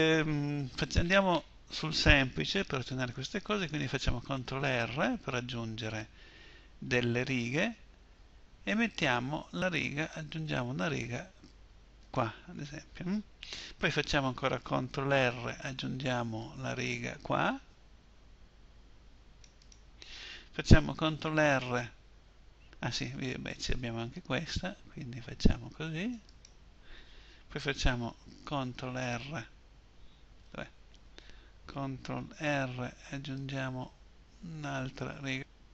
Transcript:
Andiamo sul semplice per ottenere queste cose, quindi facciamo CTRL R per aggiungere delle righe e mettiamo la riga, aggiungiamo una riga qua ad esempio. Poi facciamo ancora CTRL R, aggiungiamo la riga qua, facciamo CTRL R, abbiamo anche questa, quindi facciamo così, poi facciamo CTRL R, CTRL R, aggiungiamo un'altra riga